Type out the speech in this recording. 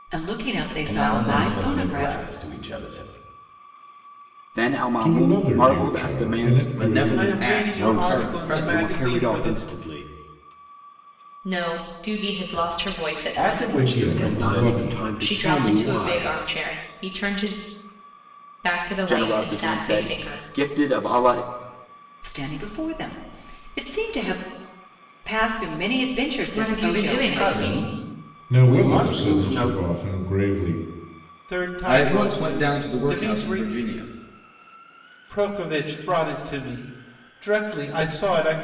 And looking up, they saw a live photograph to each other's head. Then Al-Ma'mun marveled at the man's benevolent act. No, sir. The president was carried off instantly. No, Doogie has lost her voice at after which he had not even time to she dropped into a big armchair. He turned his back to the light and sat facing her. Gifted of Allah, standing before them. It seemed to have passed through many adventures since Ojo. What have you been doing, cousin? No, William said Mr. Goffin gravely. Third time I at once went down to the workhouse in Virginia. Prokovich brought it to me. Directly I saw it, I